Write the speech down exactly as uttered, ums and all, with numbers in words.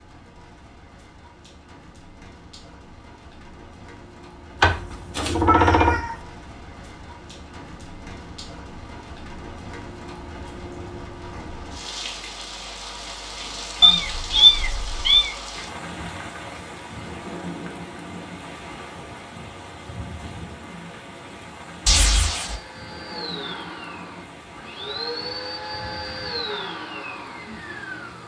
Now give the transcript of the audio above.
(no speech)